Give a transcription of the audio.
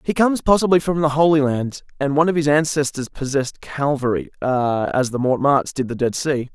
He comes possibly from the Holy Land, and one of his ancestors possessed Calvary, as the Mortemarts did the Dead Sea.